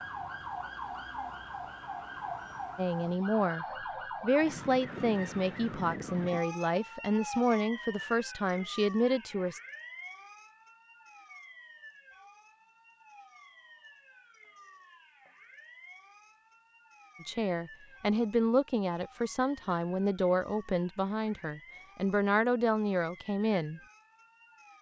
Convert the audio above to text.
saying anymore. Very slight things make epochs in married life, and this morning, for the first time, she admitted to herself chair, and had been looking at it for some time when the door opened behind her, and Bernardo del Nero came in.